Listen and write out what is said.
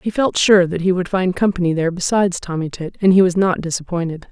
He felt sure that he would find company there besides Tommy Tit, and he was not disappointed.